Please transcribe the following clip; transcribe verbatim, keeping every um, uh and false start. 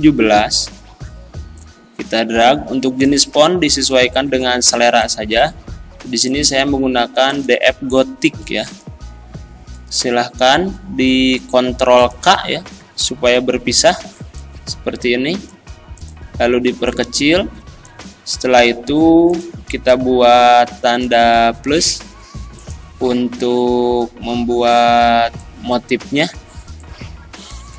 tujuh belas. Kita drag. Untuk jenis font disesuaikan dengan selera saja. Di sini saya menggunakan D F Gothic ya. Silahkan di Ctrl K ya supaya berpisah seperti ini. Lalu diperkecil. Setelah itu kita buat tanda plus untuk membuat motifnya.